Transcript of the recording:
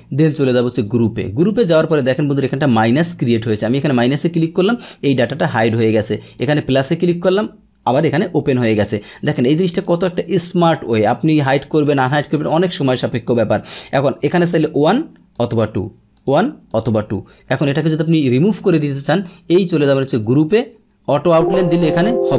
দেন চলে যাব হচ্ছে গ্রুপে। গ্রুপে যাওয়ার পরে দেখেন বন্ধুরা এখানটা মাইনাস ক্রিয়েট হয়েছে, আমি এখানে মাইনাসে ক্লিক করলাম, এই ডাটাটা হাইড হয়ে গেছে। এখানে প্লাসে ক্লিক করলাম, আবার এখানে ওপেন হয়ে গেছে। দেখেন এই জিনিসটা কত একটা স্মার্ট ওয়ে, আপনি হাইড করবেন আনহাইড করবেন অনেক সময় সাপেক্ষ ব্যাপার। এখন এখানে চাইলে 1 অথবা 2, 1 অথবা 2। এখন এটাকে যদি আপনি রিমুভ করে দিতে চান, এই চলে যাবেন হচ্ছে গ্রুপে, অটো আউটলাইন দিলে এখানে হবে